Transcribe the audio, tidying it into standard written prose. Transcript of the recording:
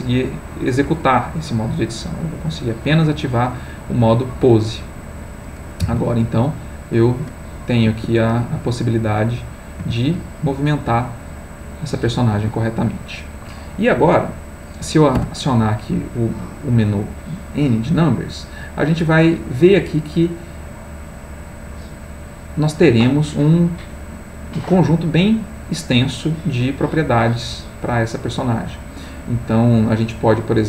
conseguir executar esse modo de edição. Eu vou conseguir apenas ativar o modo Pose. Agora, então, eu tenho aqui a possibilidade de movimentar essa personagem corretamente. E agora, se eu acionar aqui o menu N de Numbers, a gente vai ver aqui que nós teremos um conjunto bem extenso de propriedades para essa personagem. Então, a gente pode, por exemplo,